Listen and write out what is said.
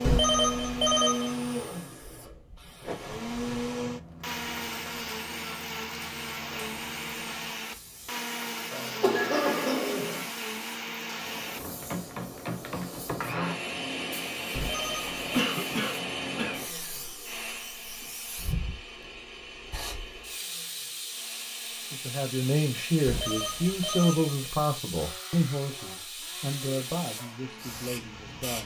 To have your name sheared to as few syllables as possible. Horses and their bodies, this is ladies as well.